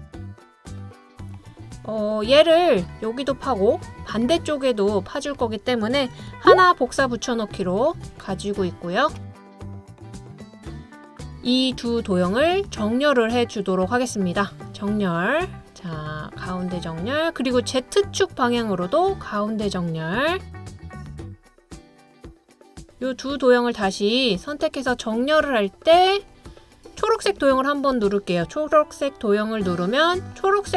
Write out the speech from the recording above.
얘를 여기도 파고 반대쪽에도 파줄 거기 때문에 하나 복사 붙여넣기로 가지고 있고요. 이 두 도형을 정렬을 해주도록 하겠습니다. 정렬. 자, 가운데 정렬. 그리고 Z축 방향으로도 가운데 정렬. 이 두 도형을 다시 선택해서 정렬을 할 때 초록색 도형을 한번 누를게요. 초록색 도형을 누르면 초록색